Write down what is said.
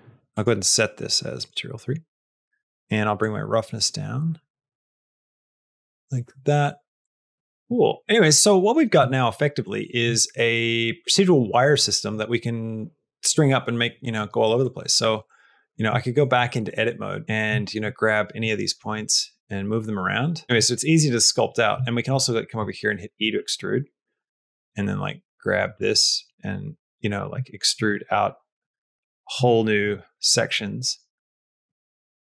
I'll go ahead and set this as material 3. And I'll bring my roughness down like that. Cool. Anyway, so what we've got now effectively is a procedural wire system that we can string up and make, go all over the place. So, I could go back into edit mode and, grab any of these points and move them around. Anyway, so it's easy to sculpt out. And we can also come over here and hit E to extrude and then grab this and, extrude out whole new sections